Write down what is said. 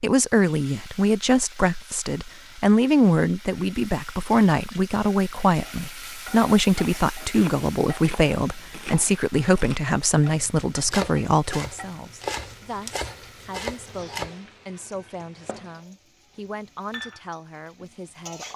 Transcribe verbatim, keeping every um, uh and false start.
It was early yet. We had just breakfasted, and leaving word that we'd be back before night, we got away quietly, not wishing to be thought too gullible if we failed, and secretly hoping to have some nice little discovery all to ourselves. Thus, having spoken, and so found his tongue, he went on to tell her, with his head